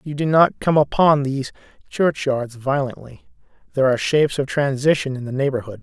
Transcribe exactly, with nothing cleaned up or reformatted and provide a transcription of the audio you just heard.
You do not come upon these churchyards violently. There are shapes of transition in the neighborhood.